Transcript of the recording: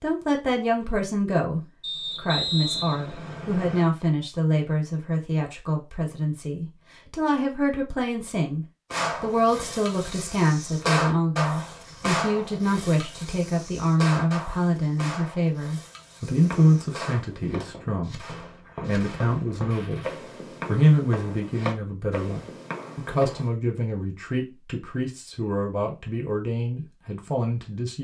"Don't let that young person go," cried Miss R., who had now finished the labors of her theatrical presidency, "till I have heard her play and sing." The world still looked askance at Lady Ongar, and Hugh did not wish to take up the armor of a paladin in her favor. But the influence of sanctity is strong, and the Count was noble. For him it was the beginning of a better life. The custom of giving a retreat to priests who were about to be ordained had fallen into disuse.